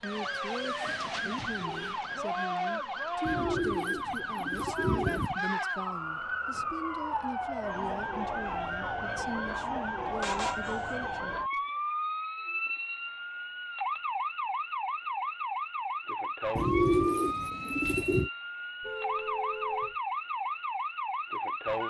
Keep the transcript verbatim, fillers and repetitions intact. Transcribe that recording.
Tooth, informally, suddenly, too much days, two hours, then its value. The spindle and the flywheel and turbine would seem to shrink well above nature. Different tones. Different tones.